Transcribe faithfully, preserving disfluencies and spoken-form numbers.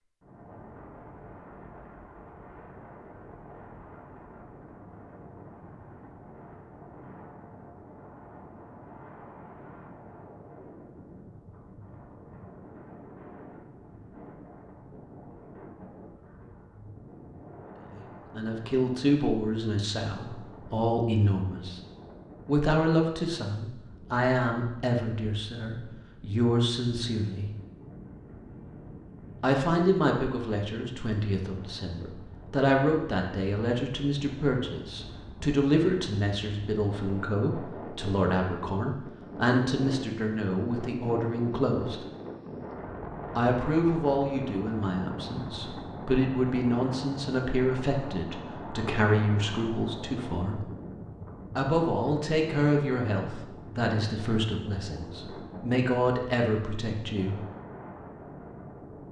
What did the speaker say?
And I've killed two boars and a sow, all enormous. With our love to Sam, I am ever, dear sir, yours sincerely. I find in my book of letters, twentieth of December, that I wrote that day a letter to Mister Purchas, to deliver to Messrs Biddulph and Co., to Lord Abercorn, and to Mister Durnow with the order enclosed. I approve of all you do in my absence, but it would be nonsense and appear affected to carry your scruples too far. Above all, take care of your health. That is the first of blessings. May God ever protect you.